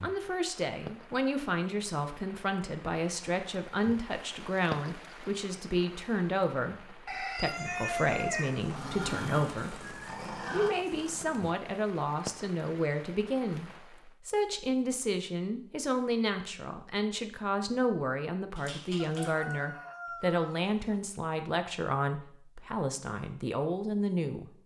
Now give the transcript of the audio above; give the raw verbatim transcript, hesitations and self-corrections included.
On the first day, when you find yourself confronted by a stretch of untouched ground which is to be turned over, technical phrase meaning to turn over, you may be somewhat at a loss to know where to begin. Such indecision is only natural and should cause no worry on the part of the young gardener that a lantern slide lecture on Palestine, the Old and the New